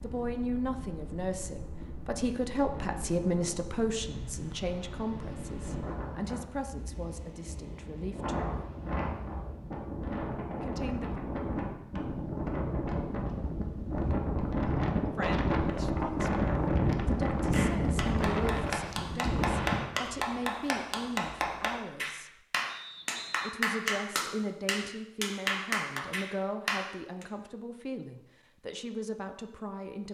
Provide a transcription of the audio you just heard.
The boy knew nothing of nursing, but he could help Patsy administer potions and change compresses, and his presence was a distinct relief to her. Contain the friend responsible. The doctor says he will live for several days, but it may be only for hours. It was addressed in a dainty female hand, and the girl had the uncomfortable feeling that she was about to pry into